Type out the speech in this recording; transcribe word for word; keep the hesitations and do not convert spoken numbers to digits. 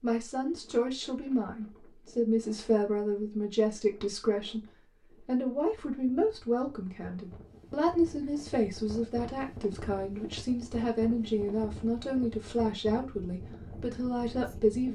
"My son's choice shall be mine," said Missus Fairbrother with majestic discretion, "and a wife would be most welcome, Camden." The gladness in his face was of that active kind which seems to have energy enough not only to flash outwardly, but to light up busy